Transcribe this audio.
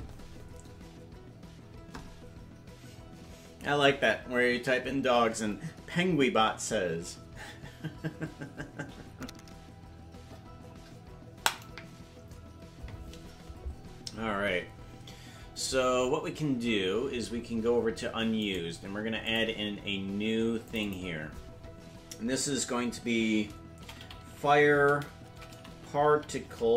I like that, where you type in dogs and Penguibot says. Alright, so what we can do is we can go over to unused, and we're going to add in a new thing here. And this is going to be fire particle